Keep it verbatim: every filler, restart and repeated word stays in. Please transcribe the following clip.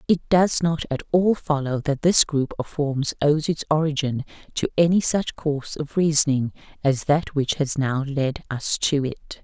It does not at all follow that this group of forms owes its origin to any such course of reasoning as that which has now led us to it.